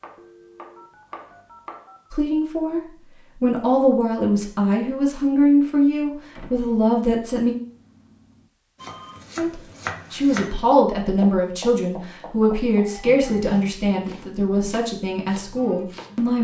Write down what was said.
pleading for, when all the while it was I who was hungering for you with a love that sent me. She was appalled at the number of children who appeared scarcely to understand that there was such a thing as school.